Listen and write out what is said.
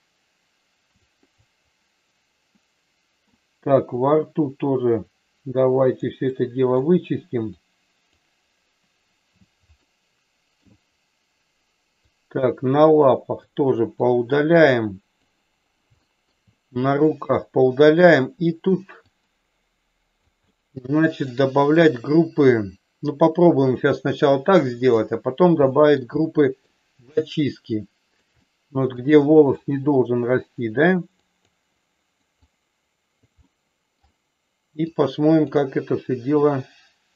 Так, во рту тоже давайте все это дело вычистим. Так, на лапах тоже поудаляем. На руках поудаляем. И тут, значит, добавлять группы. Ну, попробуем сейчас сначала так сделать, а потом добавить группы зачистки. Вот где волос не должен расти, да? И посмотрим, как это все дело